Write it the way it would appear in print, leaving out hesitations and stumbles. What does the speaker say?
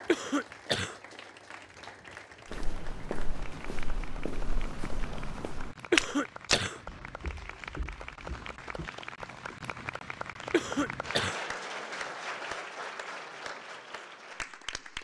(no speech)